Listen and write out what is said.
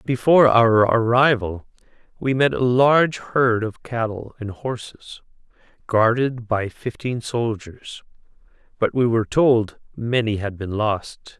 Before our arrival, we met a large herd of cattle and horses, guarded by 15 soldiers, but we were told many had been lost.